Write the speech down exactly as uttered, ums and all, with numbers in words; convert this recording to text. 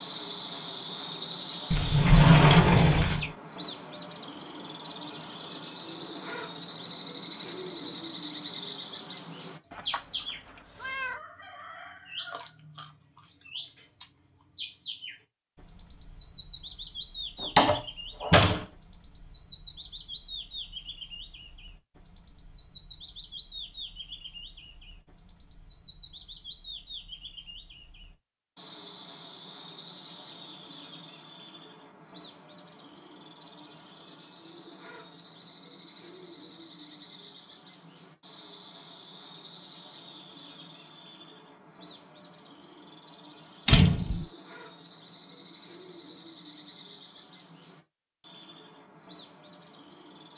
(no speech)